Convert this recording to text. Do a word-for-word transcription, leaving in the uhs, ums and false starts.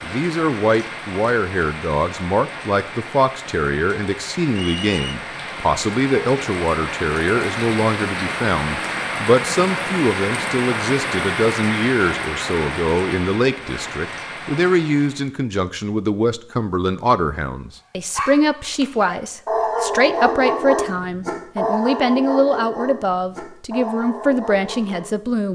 These are white, wire-haired dogs marked like the Fox Terrier and exceedingly game. Possibly the Elterwater Terrier is no longer to be found, but some few of them still existed a dozen years or so ago in the Lake District, where they were used in conjunction with the West Cumberland Otter Hounds. They spring up sheafwise, straight upright for a time, and only bending a little outward above to give room for the branching heads of bloom.